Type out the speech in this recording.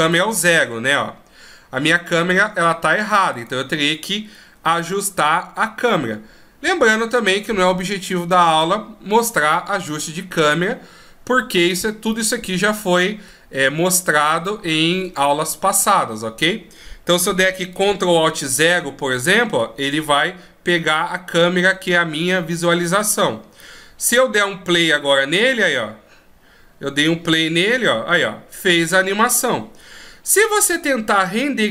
câmera ao 0, né, ó. A minha câmera, ela tá errada, então eu teria que ajustar a câmera. Lembrando também que não é o objetivo da aula mostrar ajuste de câmera, porque tudo isso aqui já foi mostrado em aulas passadas, ok? Então, se eu der aqui Ctrl Alt 0, por exemplo, ó, ele vai pegar a câmera que é a minha visualização. Se eu der um play agora nele, aí ó, eu dei um play nele, ó, aí ó, fez a animação. Se você tentar renderizar